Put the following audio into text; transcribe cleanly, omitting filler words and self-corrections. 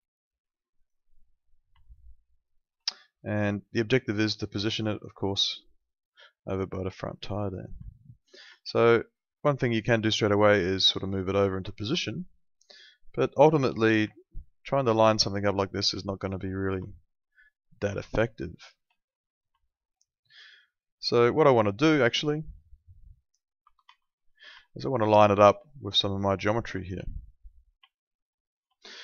And the objective is to position it, of course, over by the front tire there. So one thing you can do straight away is sort of move it over into position, but ultimately trying to line something up like this is not going to be really that effective. So what I want to do actually is I want to line it up with some of my geometry here.